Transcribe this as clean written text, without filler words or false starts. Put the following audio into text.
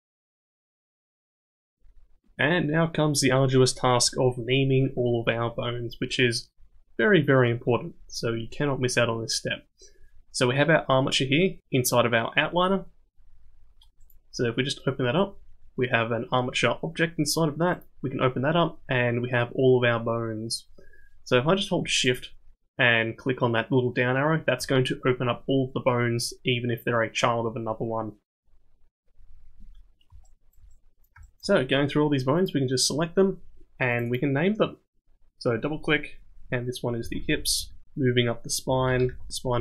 And now comes the arduous task of naming all of our bones, which is very, very important, so you cannot miss out on this step. So we have our armature here inside of our outliner. So if we just open that up, we have an armature object inside of that. We can open that up and we have all of our bones. So if I just hold Shift and click on that little down arrow, that's going to open up all of the bones, even if they're a child of another one. So going through all these bones, we can just select them and we can name them. So double click, and this one is the hips, moving up the spine